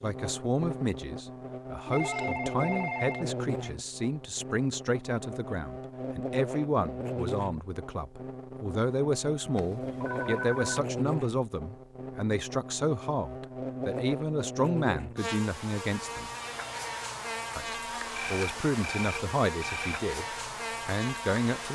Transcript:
Like a swarm of midges, a host of tiny, headless creatures seemed to spring straight out of the ground, and every one was armed with a club. Although they were so small, yet there were such numbers of them, and they struck so hard that even a strong man could do nothing against them. Or was prudent enough to hide it if he did, and going up to